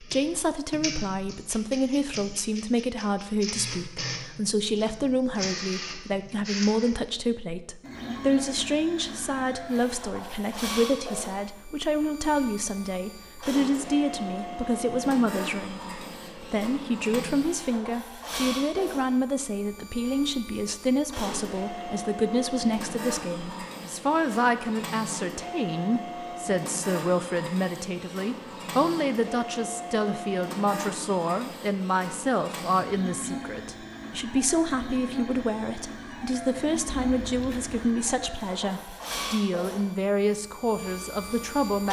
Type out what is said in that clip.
Jane started to reply, but something in her throat seemed to make it hard for her to speak, and so she left the room hurriedly without having more than touched her plate. "There is a strange, sad love story connected with it," he said, "which I will tell you some day, but it is dear to me because it was my mother's ring." Then he drew it from his finger. He had heard her grandmother say that the peeling should be as thin as possible, as the goodness was next to the skin. "As far as I can ascertain," said Sir Wilfrid meditatively, "only the Duchess Delafield Montresor and myself are in the secret." "I should be so happy if you would wear it. It is the first time a jewel has given me such pleasure." "Deal in various quarters of the trouble